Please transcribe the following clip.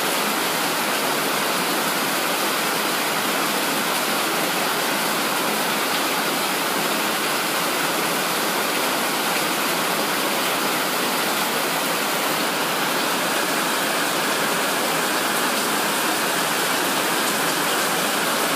(no speech)